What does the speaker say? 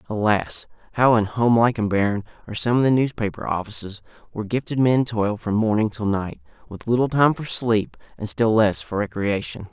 Alas, how unhomelike and barren are some of the newspaper offices where gifted men toil from morning till night, with little time for sleep and still less for recreation.